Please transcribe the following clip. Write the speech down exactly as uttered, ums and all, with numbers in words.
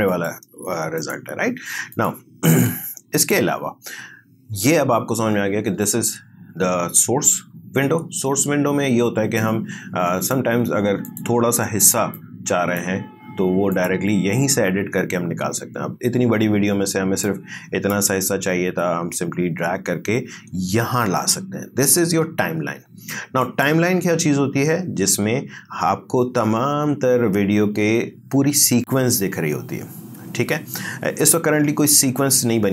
वाला रिजल्ट है, right. Now इसके अलावा ये अब आपको समझ में आ गया कि this is the source window. Source window में ये होता है कि हम समटाइम्स uh, अगर थोड़ा सा हिस्सा चाह रहे हैं तो वो डायरेक्टली यहीं से एडिट करके हम निकाल सकते हैं। अब इतनी बड़ी वीडियो में से हमें सिर्फ इतना सा हिस्सा चाहिए था, हम सिंपली ड्रैग करके यहाँ ला सकते हैं। This is your timeline. Now timeline क्या चीज़ होती है, जिसमें आपको तमाम तर वीडियो के पूरी सीक्वेंस दिख रही होती है, ठीक है। इस वक्त करंटली कोई सीक्वेंस नहीं बनी